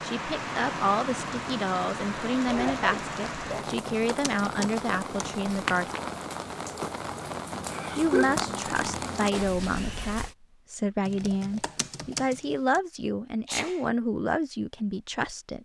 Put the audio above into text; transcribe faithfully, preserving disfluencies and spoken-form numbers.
She picked up all the sticky dolls and putting them in a basket, she carried them out under the apple tree in the garden. "You must trust Fido, Mama Cat," said Raggedy Ann, "because he loves you, and anyone who loves you can be trusted."